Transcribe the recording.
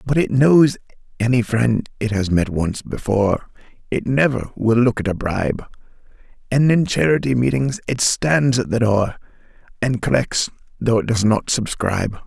but it knows any friend it has met once before. It never will look at a bribe. And in charity meetings, it stands at the door and collects, though it does not subscribe.